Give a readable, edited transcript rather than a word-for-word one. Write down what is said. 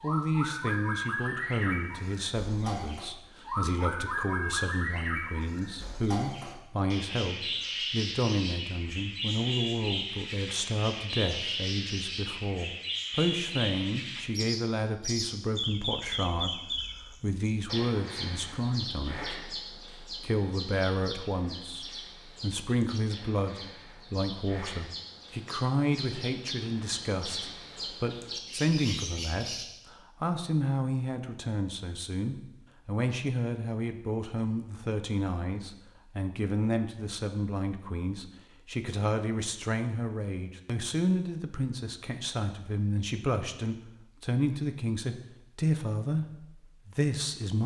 All these things he brought home to his 7 mothers, as he loved to call the 7 blind queens, who, by his help, lived on in their dungeon when all the world thought they had starved to death ages before. Post-fame, she gave the lad a piece of broken potsherd with these words inscribed on it: "Kill the bearer at once, and sprinkle his blood like water." He cried with hatred and disgust, but sending for the lad, asked him how he had returned so soon, and when she heard how he had brought home the 13 eyes and given them to the 7 blind queens, she could hardly restrain her rage. No sooner did the princess catch sight of him than she blushed and, turning to the king, said, "Dear father, this is my